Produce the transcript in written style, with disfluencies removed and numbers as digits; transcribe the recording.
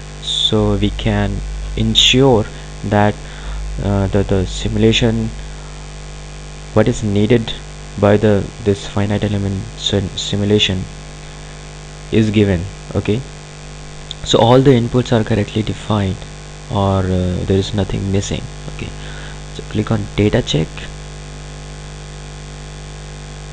so we can ensure that the simulation what is needed by this finite element simulation is given. Okay, so all the inputs are correctly defined, or there is nothing missing. Okay, so click on data check.